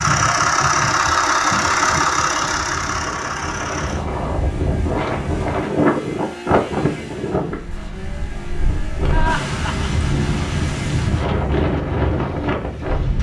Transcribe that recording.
(no speech)